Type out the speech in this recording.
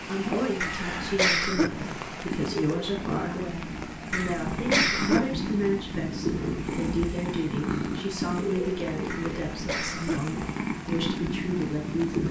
Han har inte seen because yours are far away, and there are things harder to manifest than do their duty. She solemnly began from the depths of some longing, which to be treated like reason